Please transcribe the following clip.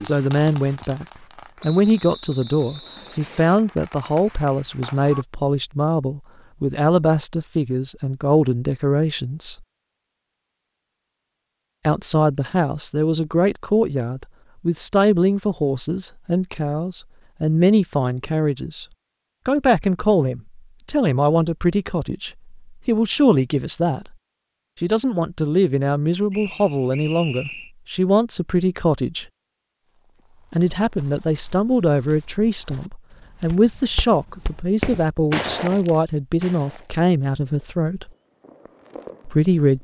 So the man went back, and when he got to the door, he found that the whole palace was made of polished marble, with alabaster figures and golden decorations. Outside the house there was a great courtyard, with stabling for horses and cows, and many fine carriages. "Go back and call him. Tell him I want a pretty cottage. He will surely give us that. She doesn't want to live in our miserable hovel any longer. She wants a pretty cottage." And it happened that they stumbled over a tree stump, and with the shock the piece of apple which Snow White had bitten off came out of her throat. Pretty Red